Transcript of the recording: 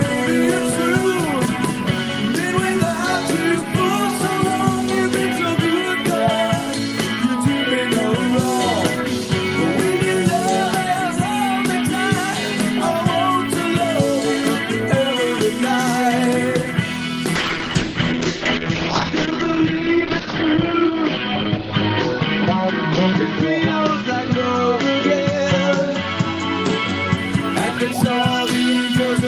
(no speech)